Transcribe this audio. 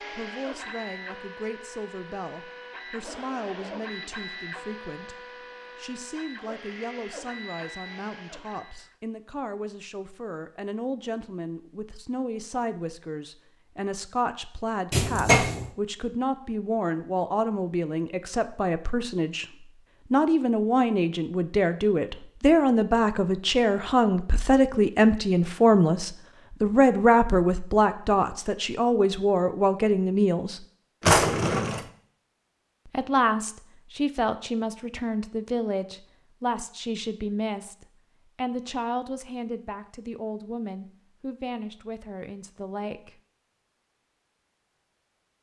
Her voice rang like a great silver bell. Her smile was many-toothed and frequent. She seemed like a yellow sunrise on mountain tops. In the car was a chauffeur and an old gentleman with snowy side whiskers and a Scotch plaid cap, which could not be worn while automobiling except by a personage. Not even a wine agent would dare do it. There on the back of a chair hung, pathetically empty and formless, the red wrapper with black dots that she always wore while getting the meals. At last, she felt she must return to the village, lest she should be missed, and the child was handed back to the old woman, who vanished with her into the lake.